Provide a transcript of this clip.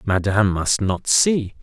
Madame must not see.